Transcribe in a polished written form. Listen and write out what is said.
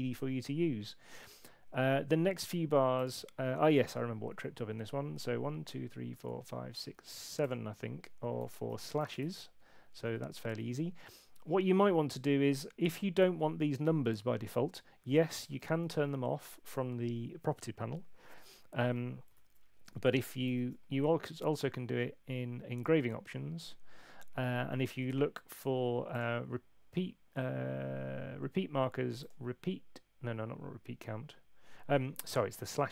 for you to use. The next few bars, yes, I remember what tripped up in this one. So 1, 2, 3, 4, 5, 6, 7, I think, are for slashes. So that's fairly easy. What you might want to do is, if you don't want these numbers by default, yes, you can turn them off from the property panel. But if you also can do it in engraving options, and if you look for repeat markers, not repeat count. Sorry, it's the slash